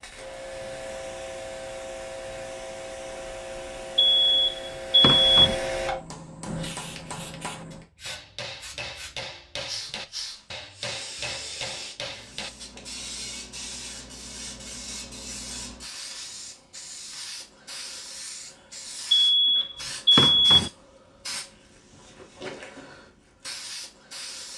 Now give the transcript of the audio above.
(no speech)